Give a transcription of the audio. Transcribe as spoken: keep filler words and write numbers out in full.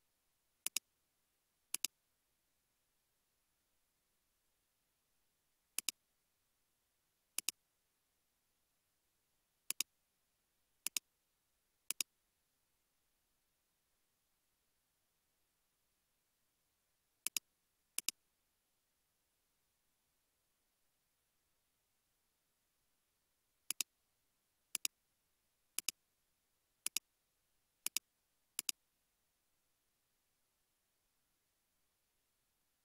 (no speech)